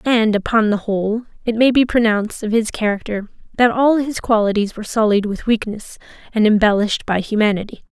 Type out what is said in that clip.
and, upon the whole, it may be pronounced of his character that all his qualities were sullied with weakness and embellished by humanity.